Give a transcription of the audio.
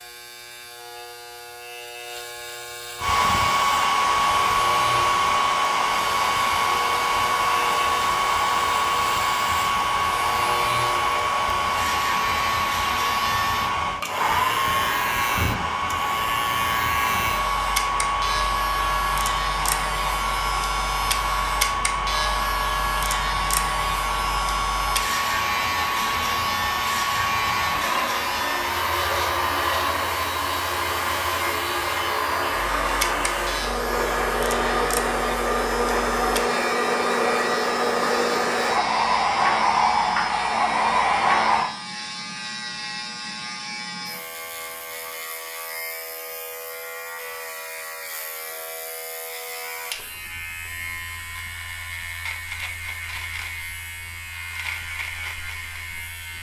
(no speech)